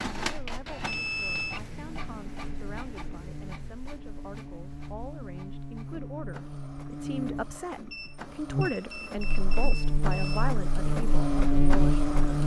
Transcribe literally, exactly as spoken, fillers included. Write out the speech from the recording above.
On arrival on the floor, I found Hans surrounded by an assemblage of articles, all arranged in good order. It seemed upset, contorted, and convulsed by a violent upheaval of the lower structure.